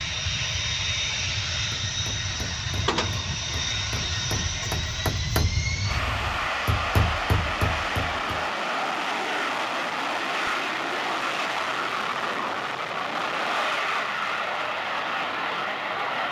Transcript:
(no speech)